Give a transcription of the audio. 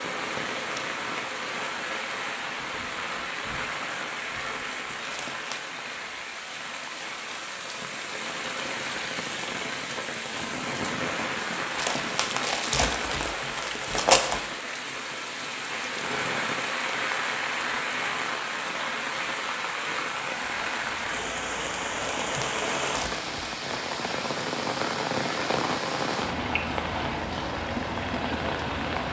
(no speech)